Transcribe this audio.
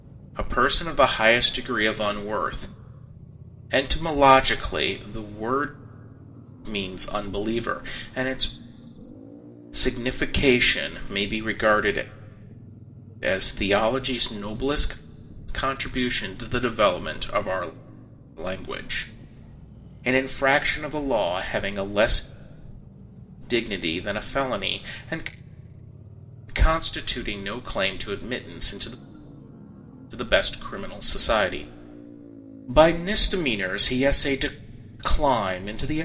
a person of the highest degree of unworth. Etymologically, the word means unbeliever, and its signification may be regarded as theology's noblest contribution to the development of our language. An infraction of a law having a less dignity than a felony, and constituting no claim to admittance into the best criminal society. By misdemeanors he essayed to climb into the